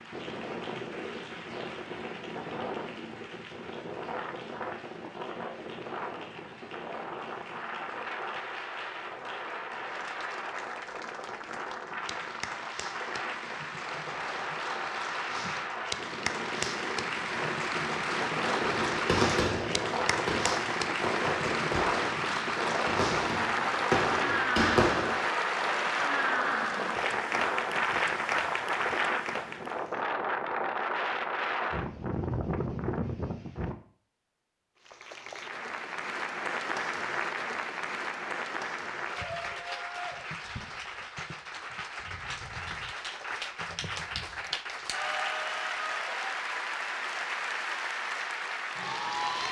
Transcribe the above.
(no speech)